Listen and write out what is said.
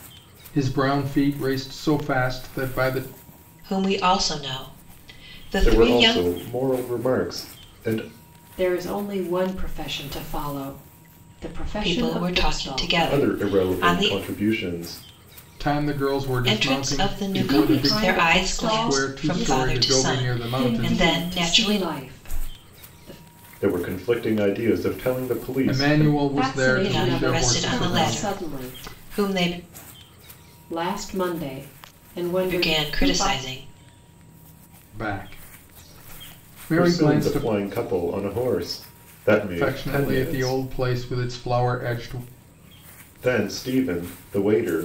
His brown feet raced so fast that by the... Whom we also know. There were also moral remarks, and... There is only one profession to follow. The profession people were talking together. Other irrelevant contributions. Time the girls were dismounting, entrance of the newcomers, their eyes glanced from father to son, and then naturally life. There were conflicting ideas of telling the police. Emmanuel was there to lead their horses on the ladder, whom they last Monday, and when began criticizing. Back. Mary glanced at the flying couple on a horse. That made affectionately at the old place with its flower-edged. Then Stephen, the waiter,